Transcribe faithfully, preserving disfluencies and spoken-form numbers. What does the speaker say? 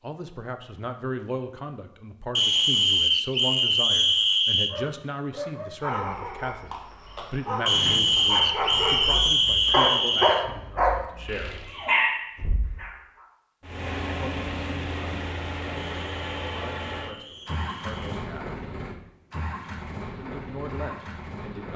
All this perhaps was not very loyal conduct on the part of a king who had so long desired, and had just now received the surname of Catholic, but it mattered little to William, who profited by treasonable acts he did not have to share. Lord left, and did